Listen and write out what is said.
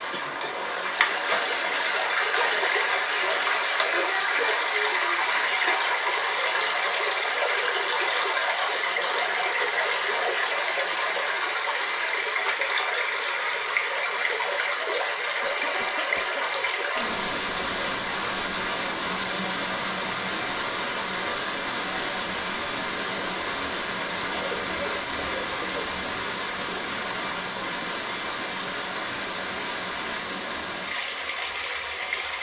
(no speech)